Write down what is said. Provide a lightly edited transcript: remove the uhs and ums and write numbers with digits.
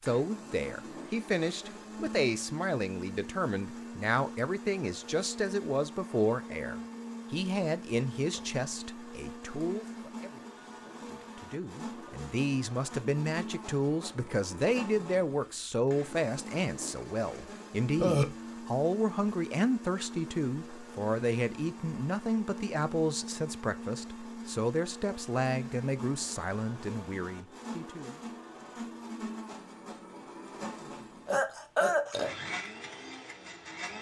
So there, he finished with a smilingly determined, now everything is just as it was before air. He had in his chest a tool for everything to do, and these must have been magic tools because they did their work so fast and so well. Indeed, all were hungry and thirsty too, for they had eaten nothing but the apples since breakfast, so their steps lagged and they grew silent and weary. He too.